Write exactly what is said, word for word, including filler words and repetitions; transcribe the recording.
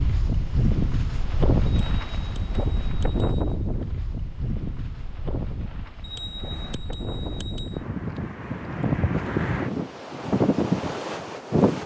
(no speech)